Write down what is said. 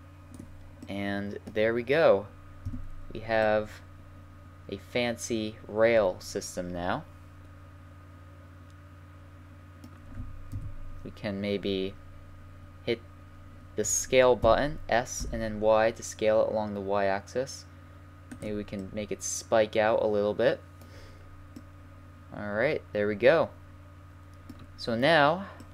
And there we go. We have a fancy rail system now. We can maybe hit the scale button, S and then Y, to scale it along the Y-axis. Maybe we can make it spike out a little bit. Alright, there we go. So now